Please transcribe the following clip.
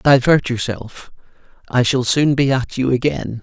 Divert yourself. I shall soon be at you again.